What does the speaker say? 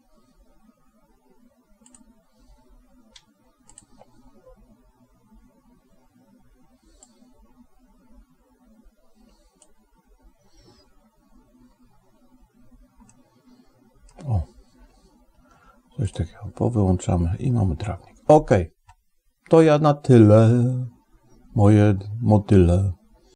O, coś takiego, powyłączamy i mamy trawnik. Ok, to ja na tyle, moje motyle.